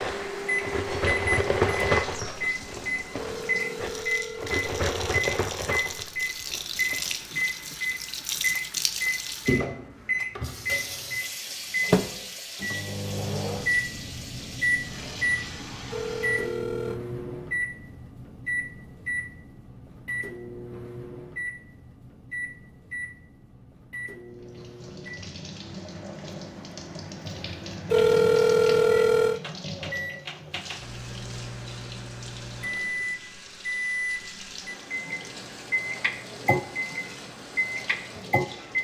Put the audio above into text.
(no speech)